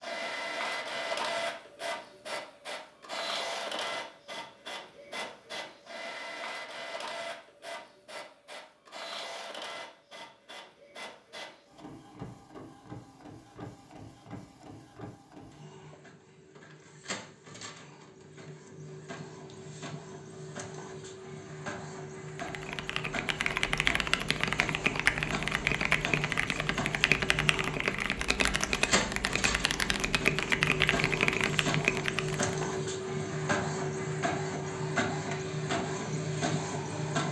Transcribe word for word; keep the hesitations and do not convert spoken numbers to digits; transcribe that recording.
(no speech)